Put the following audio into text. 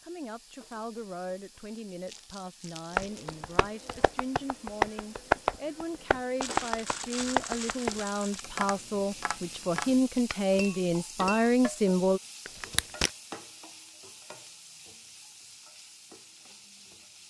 Coming up Trafalgar Road at 20 minutes past 9 in the bright, astringent morning, Edwin carried by a string a little round parcel which for him contained the inspiring symbol